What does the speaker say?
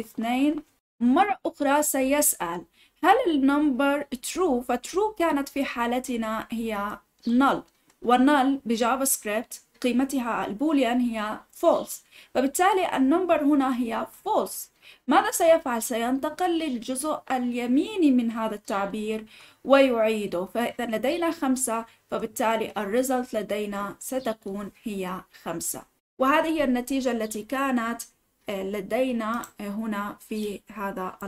2 مرة أخرى سيسأل هل النمبر true؟ فtrue كانت في حالتنا هي null، والnull بجافا سكريبت قيمتها البوليان هي false، فبالتالي النمبر هنا هي false. ماذا سيفعل؟ سينتقل للجزء اليميني من هذا التعبير ويعيده، فإذا لدينا 5 فبالتالي الريزلت لدينا ستكون هي 5. وهذه هي النتيجة التي كانت لدينا هنا في هذا